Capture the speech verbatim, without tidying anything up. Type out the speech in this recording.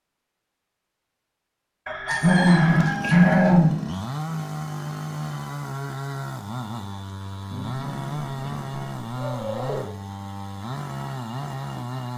(no speech)